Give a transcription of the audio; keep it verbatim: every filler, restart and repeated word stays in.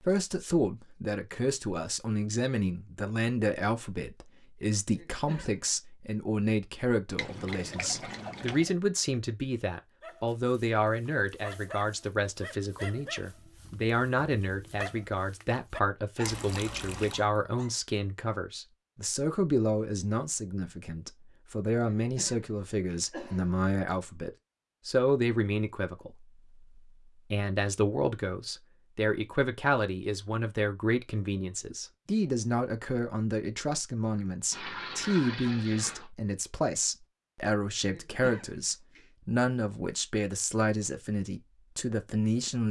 First thought that occurs to us on examining the Landa alphabet is the complex and ornate character of the letters. The reason would seem to be that, although they are inert as regards the rest of physical nature, they are not inert as regards that part of physical nature which our own skin covers. The circle below is not significant, for there are many circular figures in the Maya alphabet. So they remain equivocal. And as the world goes, their equivocality is one of their great conveniences. D does not occur on the Etruscan monuments, T being used in its place. Arrow-shaped characters, none of which bear the slightest affinity to the Phoenician